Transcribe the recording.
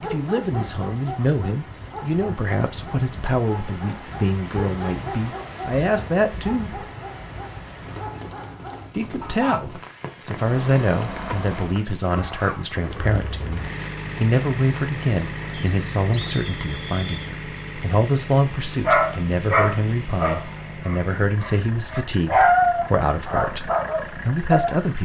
If you live in his home and know him, you know perhaps what his power with a weak, vain girl might be. I asked that, too. He could tell. So far as I know, and I believe his honest heart was transparent to me, he never wavered again in his solemn certainty of finding her. In all this long pursuit I never heard him repine. I never heard him say he was fatigued or out of heart. And we passed other people